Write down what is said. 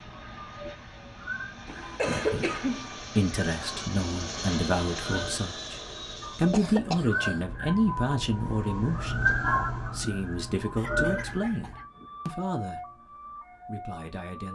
Interest, known and avowed for such, can be the origin of any passion or emotion. Seems difficult to explain. "Father," replied Iadilla.